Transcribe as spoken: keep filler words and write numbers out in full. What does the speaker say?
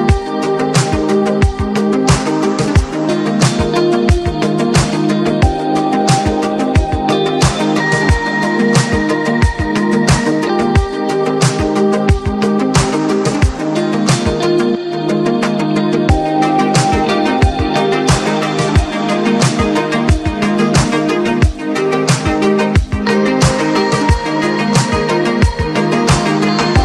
(no speech)